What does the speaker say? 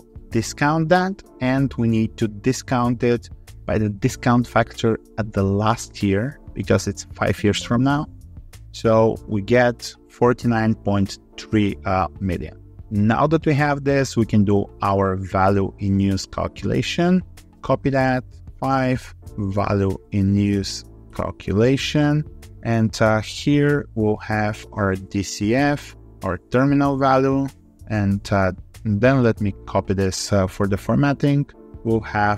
discount that, and we need to discount it by the discount factor at the last year because it's 5 years from now. So we get 49.3 million. Now that we have this, we can do our value in use calculation. Copy that, 5 value in use calculation. And here we'll have our DCF, our terminal value. And then let me copy this for the formatting. We'll have